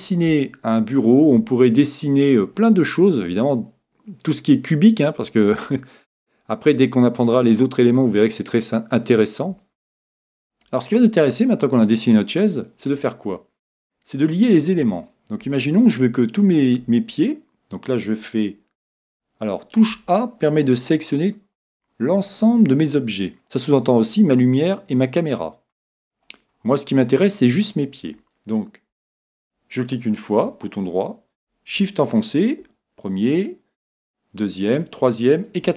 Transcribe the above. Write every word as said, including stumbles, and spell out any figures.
dessiner un bureau, on pourrait dessiner plein de choses, évidemment, tout ce qui est cubique, hein, parce que après, dès qu'on apprendra les autres éléments, vous verrez que c'est très intéressant. Alors, ce qui va nous intéresser, maintenant qu'on a dessiné notre chaise, c'est de faire quoi? C'est de lier les éléments. Donc, imaginons que je veux que tous mes, mes pieds, donc là, je fais... Alors, touche A permet de sélectionner l'ensemble de mes objets. Ça sous-entend aussi ma lumière et ma caméra. Moi, ce qui m'intéresse, c'est juste mes pieds. Donc, je clique une fois, bouton droit, Shift enfoncé, premier, deuxième, troisième et quatrième.